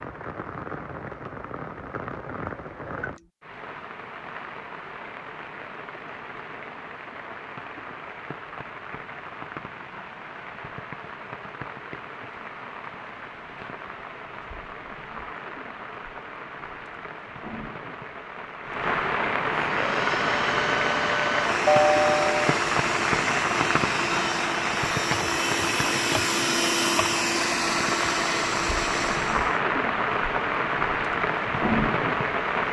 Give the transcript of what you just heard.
(no speech)